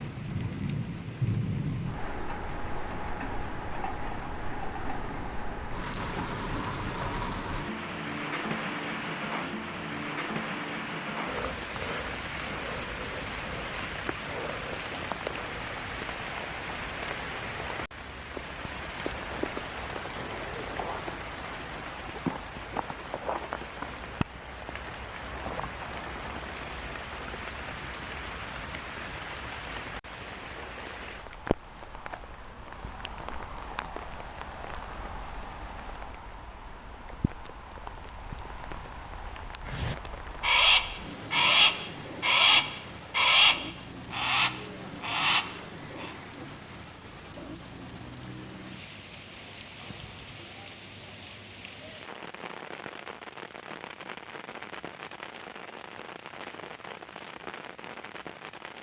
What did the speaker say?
(no speech)